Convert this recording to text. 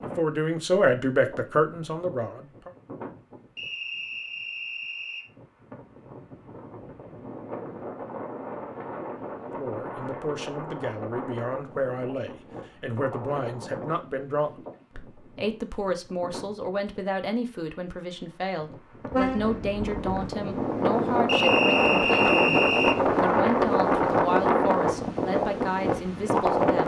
Before doing so, I drew back the curtains on the rod. In the portion of the gallery beyond where I lay, and where the blinds had not been drawn. Ate the poorest morsels, or went without any food when provision failed. Let no danger daunt him, no hardship bring complaint from him, and went on through the wild forest, led by guides invisible to them,